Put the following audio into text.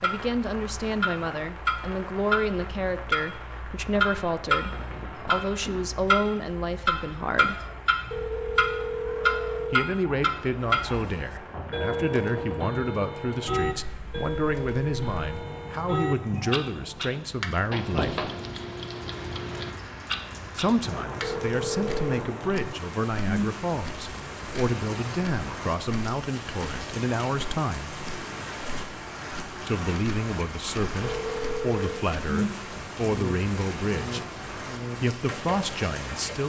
I began to understand my mother, and the glory in the character which never faltered, although she was alone and life had been hard. He at any rate did not so dare, and after dinner he wandered about through the streets, wondering within his mind how he would endure the restraints of married life. Sometimes they are sent to make a bridge over Niagara Falls, or to build a dam across a mountain torrent in an hour's time. So believing about the serpent, or the flat earth, or the rainbow bridge, yet the frost giants still